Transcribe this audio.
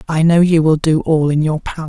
I know you will do all in your power